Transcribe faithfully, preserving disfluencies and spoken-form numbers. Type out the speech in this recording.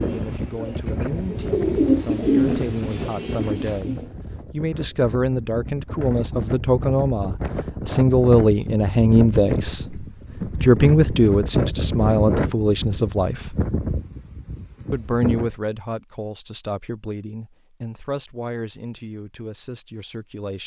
And if you go into a green tea on some irritatingly hot summer day, you may discover in the darkened coolness of the tokonoma a single lily in a hanging vase. Dripping with dew, it seems to smile at the foolishness of life. It would burn you with red-hot coals to stop your bleeding, and thrust wires into you to assist your circulation.